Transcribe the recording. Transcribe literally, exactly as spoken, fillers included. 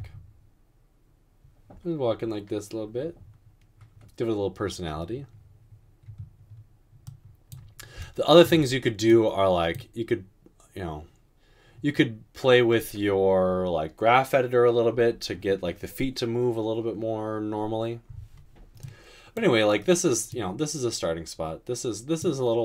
Just walking like this a little bit. Give it a little personality. The other things you could do are like, you could, you know, you could play with your like graph editor a little bit to get like the feet to move a little bit more normally. But anyway, like this is, you know, this is a starting spot. This is, this is a little